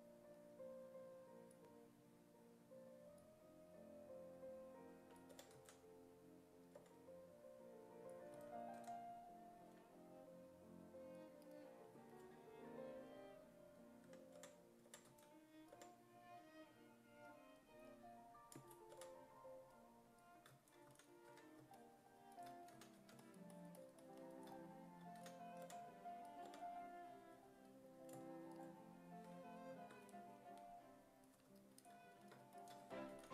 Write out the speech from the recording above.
(no speech)